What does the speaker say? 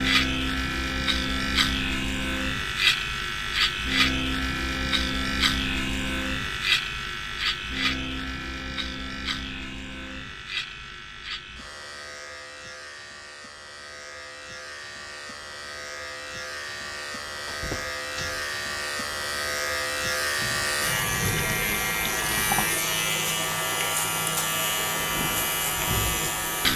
(no speech)